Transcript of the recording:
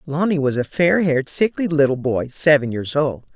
Lonnie was a fair-haired, sickly little boy, 7 years old.